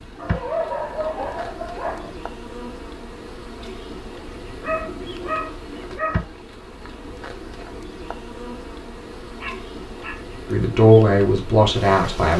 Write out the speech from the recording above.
The doorway was blotted out by a